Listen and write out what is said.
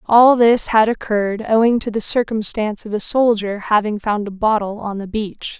All this had occurred owing to the circumstance of a soldier having found a bottle on the beach.